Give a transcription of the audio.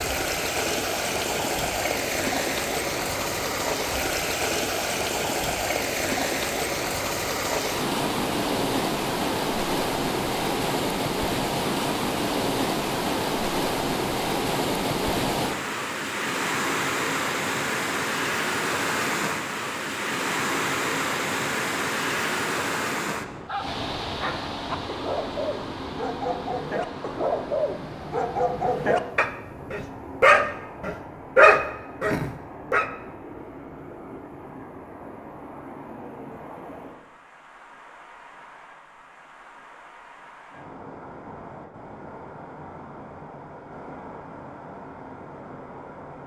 (no speech)